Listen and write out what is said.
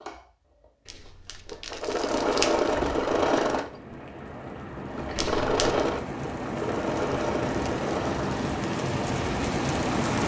(no speech)